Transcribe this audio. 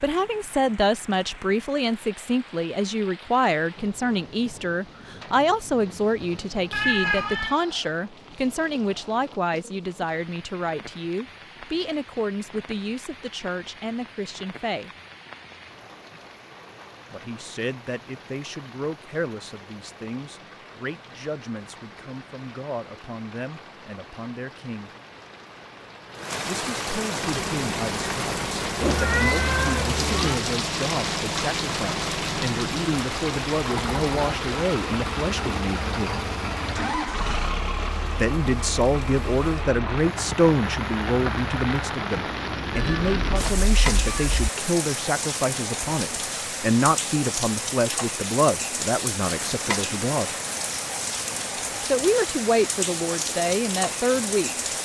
But having said thus much briefly and succinctly as you required concerning Easter, I also exhort you to take heed that the tonsure, concerning which likewise you desired me to write to you, be in accordance with the use of the church and the Christian faith. But he said that if they should grow careless of these things, great judgments would come from God upon them and upon their king. This was told to the king by the scribes, that the multitude were sinning against God with the sacrifice, and were eating before the blood was well washed away, and the flesh was made clean. Then did Saul give order that a great stone should be rolled into the midst of them, and he made proclamation that they should kill their sacrifices upon it, and not feed upon the flesh with the blood, for that was not acceptable to God. So we are to wait for the Lord's day in that third week,